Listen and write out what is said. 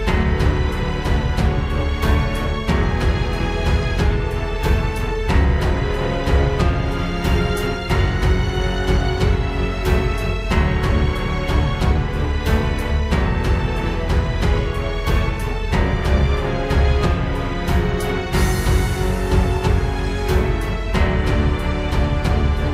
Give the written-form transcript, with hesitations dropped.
(no speech)